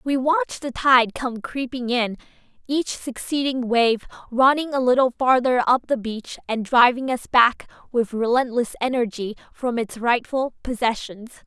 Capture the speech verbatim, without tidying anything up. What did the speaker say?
We watch the tide come creeping in, each succeeding wave running a little farther up the beach and driving us back with relentless energy from its rightful possessions.